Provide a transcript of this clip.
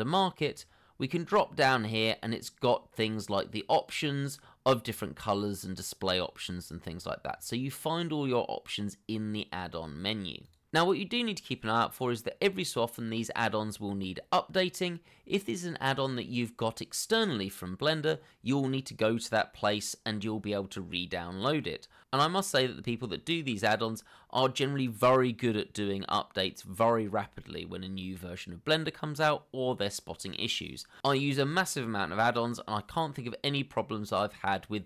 the market, we can drop down here and it's got things like the options of different colors and display options and things like that. So you find all your options in the add-on menu. Now what you do need to keep an eye out for is that every so often these add-ons will need updating. If this is an add-on that you've got externally from Blender, you'll need to go to that place and you'll be able to re-download it. And I must say that the people that do these add-ons are generally very good at doing updates very rapidly when a new version of Blender comes out or they're spotting issues. I use a massive amount of add-ons and I can't think of any problems I've had with